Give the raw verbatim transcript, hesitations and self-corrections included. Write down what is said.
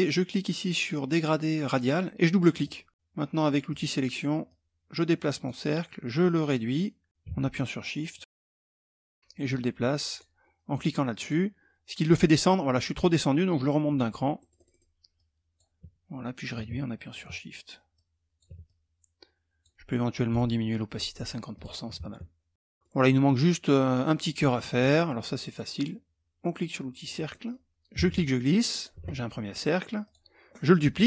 Et je clique ici sur dégradé radial et je double-clique. Maintenant avec l'outil sélection, je déplace mon cercle, je le réduis en appuyant sur Shift et je le déplace en cliquant là-dessus. Ce qui le fait descendre, voilà, je suis trop descendu donc je le remonte d'un cran. Voilà, puis je réduis en appuyant sur Shift. Je peux éventuellement diminuer l'opacité à cinquante pour cent, c'est pas mal. Voilà, il nous manque juste un petit cœur à faire, alors ça c'est facile. On clique sur l'outil cercle, je clique, je glisse, j'ai un premier cercle, je le duplique.